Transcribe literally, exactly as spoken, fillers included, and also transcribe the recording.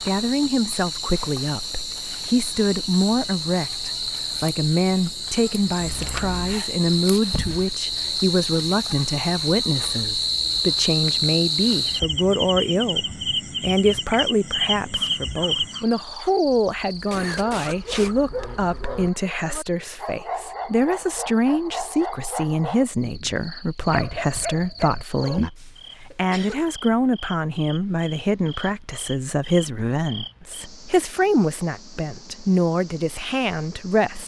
Gathering himself quickly up, he stood more erect, like a man taken by surprise in a mood to which he was reluctant to have witnesses. The change may be for good or ill, and is partly perhaps for both. When the whole had gone by, she looked up into Hester's face. "There is a strange secrecy in his nature," replied Hester thoughtfully, "and it has grown upon him by the hidden practices of his revenge. His frame was not bent, nor did his hand rest